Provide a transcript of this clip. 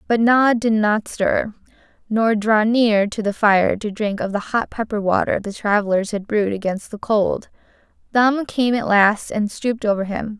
But Na did not stir, nor draw near to the fire to drink of the hot pepper water the travelers had brewed against the cold. Thumb came at last and stooped over him,